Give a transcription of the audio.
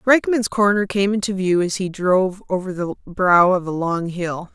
Reichman's corner came into view as he drove over the brow of a long hill.